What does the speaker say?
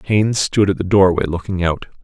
Haynes stood at the doorway looking out.